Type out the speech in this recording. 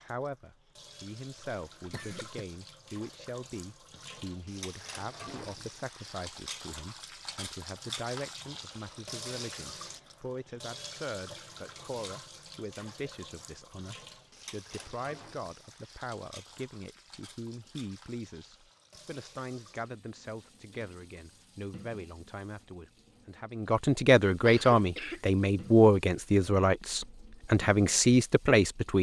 However, he himself will judge again who it shall be whom he would have to offer sacrifices to him, and to have the direction of matters of religion. For it is absurd that Korah, who is ambitious of this honour, should deprive God of the power of giving it to whom he pleases. The Philistines gathered themselves together again, no very long time afterward, and having gotten together a great army, they made war against the Israelites, and having seized the place between